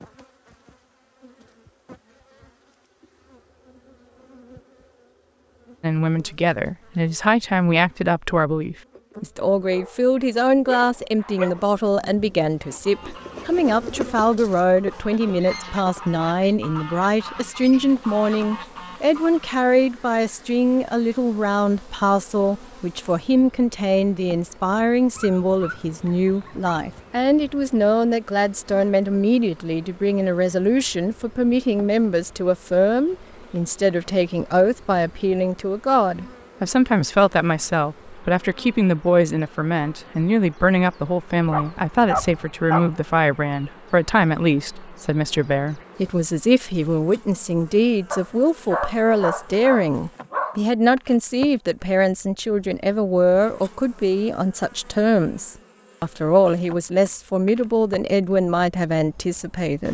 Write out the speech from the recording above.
and women together, and it is high time we acted up to our belief. Mr. Orgreave filled his own glass, emptying the bottle, and began to sip. Coming up Trafalgar Road at 20 minutes past 9 in the bright, astringent morning, Edwin carried by a string a little round parcel, which for him contained the inspiring symbol of his new life. And it was known that Gladstone meant immediately to bring in a resolution for permitting members to affirm, instead of taking oath by appealing to a god. I've sometimes felt that myself, but after keeping the boys in a ferment and nearly burning up the whole family, I thought it safer to remove the firebrand, for a time at least, said Mr. Bear. It was as if he were witnessing deeds of wilful, perilous daring. He had not conceived that parents and children ever were or could be on such terms. After all, he was less formidable than Edwin might have anticipated.